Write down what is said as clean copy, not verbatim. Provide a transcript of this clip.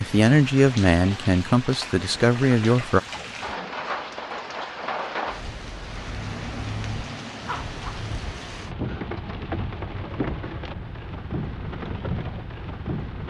If the energy of man can encompass the discovery of your